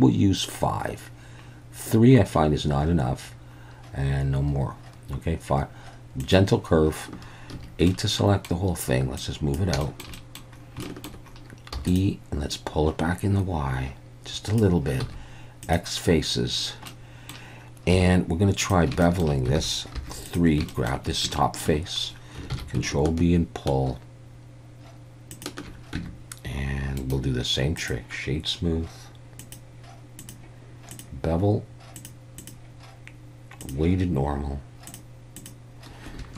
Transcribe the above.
We'll use 5. 3 I find is not enough, and no more. Okay, 5. Gentle curve. 8 to select the whole thing. Let's just move it out. E, and let's pull it back in the Y just a little bit. X faces, and we're going to try beveling this. 3, grab this top face, Control B and pull, and we'll do the same trick. Shade smooth, bevel, weighted normal,